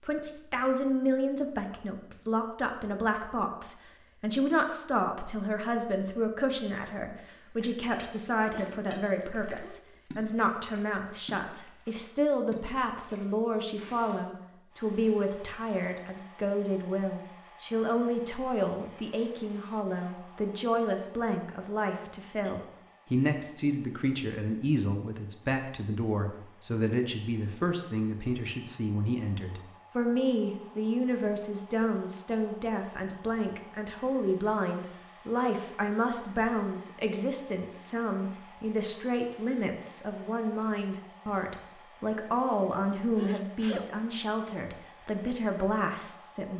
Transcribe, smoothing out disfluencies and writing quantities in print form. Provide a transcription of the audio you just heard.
20,000 millions of banknotes locked up in a black box, and she would not stop till her husband threw a cushion at her, which he kept beside him for that very purpose, and knocked her mouth shut. If still the paths of lore she follow, 'twill be with tired, a goaded will. She'll only toil, the aching hollow, the joyless blank of life to fill. He next seated the creature at an easel with its back to the door, so that it should be the first thing the painter should see when he entered. For me, the universe is dumb, stone deaf, and blank, and wholly blind. Life I must bound, existence sum, in the strait limits of one mind. Heart, like all on whom have beads unsheltered the bitter blasts that